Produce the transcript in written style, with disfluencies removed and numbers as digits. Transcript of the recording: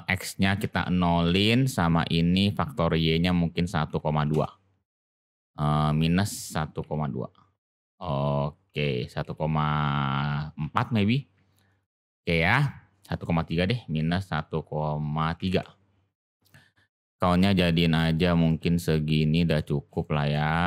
X-nya kita nolin sama ini faktor Y-nya mungkin 1,2. Minus 1,2. Oke, 1,4 maybe. Oke ya, 1,3 deh, minus 1,3. Count-nya jadiin aja mungkin segini udah cukup lah ya.